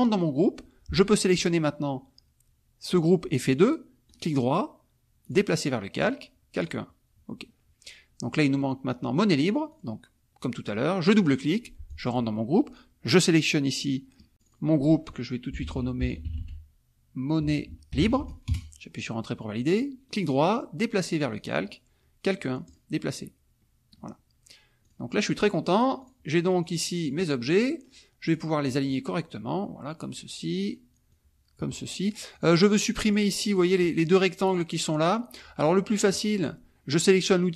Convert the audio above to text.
dans mon groupe, je peux sélectionner maintenant ce groupe effet 2, clic droit, déplacer vers le calque, calque 1. Ok. Donc là, il nous manque maintenant monnaie libre, donc comme tout à l'heure, je double-clique, je rentre dans mon groupe, je sélectionne ici mon groupe que je vais tout de suite renommer monnaie libre, j'appuie sur entrée pour valider, clic droit, déplacer vers le calque, calque 1, déplacer. Voilà. Donc là, je suis très content, j'ai donc ici mes objets, je vais pouvoir les aligner correctement, voilà, comme ceci, comme ceci. Je veux supprimer ici, vous voyez, les deux rectangles qui sont là. Alors le plus facile, je sélectionne l'outil